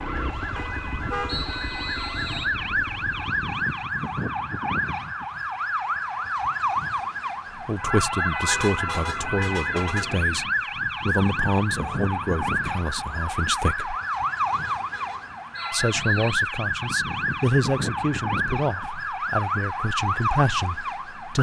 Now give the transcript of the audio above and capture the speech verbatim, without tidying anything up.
All twisted and distorted by the toil of all his days, with on the palms a horny growth of callus a half-inch thick. Such remorse of conscience that his execution was put off, out of mere Christian compassion,